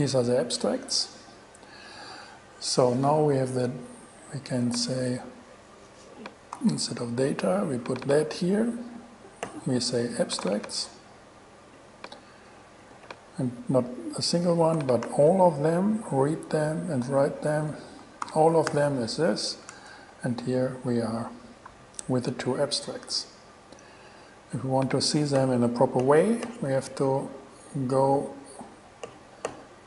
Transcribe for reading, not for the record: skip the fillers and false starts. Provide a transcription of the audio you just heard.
These are the abstracts. So now we have that, we can say, instead of data, we put that here. We say abstracts. And not a single one, but all of them, read them and write them. All of them is this. And here we are with the two abstracts. If we want to see them in a proper way, we have to go